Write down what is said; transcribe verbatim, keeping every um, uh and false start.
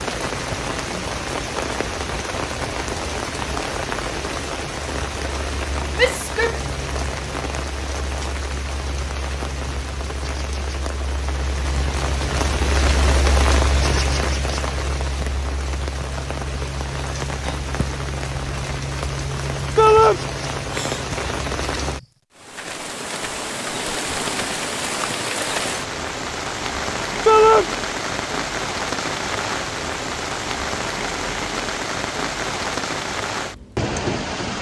(no speech)